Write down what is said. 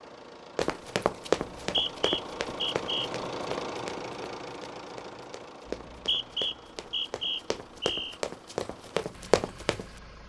(no speech)